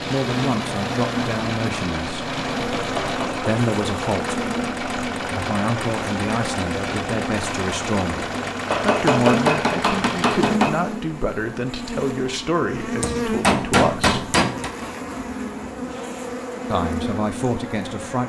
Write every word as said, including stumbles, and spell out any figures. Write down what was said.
More than once I dropped down motionless. Then there was a halt, and my uncle and the Icelander did their best to restore me. Doctor Mortimer, I think you could not do better than to tell your story as you told it to us. Times have I fought against a frightful